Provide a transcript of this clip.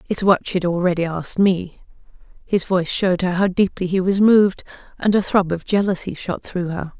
It's what she'd already asked me. His voice showed her how deeply he was moved, and a throb of jealousy shot through her.